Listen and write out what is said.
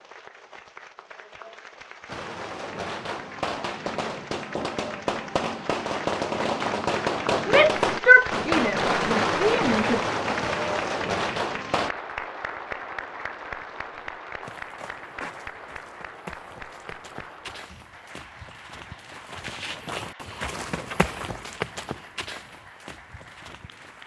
(no speech)